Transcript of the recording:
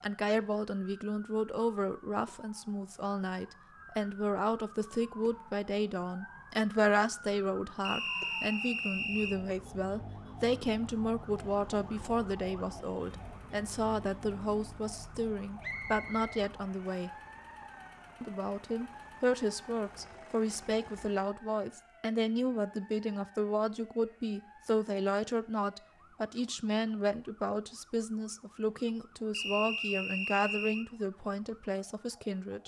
and Geir Bald and Wiglund rode over rough and smooth all night, and were out of the thick wood by day dawn. And whereas they rode hard, and Wiglund knew the ways well, they came to Mirkwood Water before the day was old, and saw that the host was stirring, but not yet on the way. About him heard his words, for he spake with a loud voice, and they knew what the bidding of the War Duke would be, so they loitered not, but each man went about his business of looking to his war gear and gathering to the appointed place of his kindred.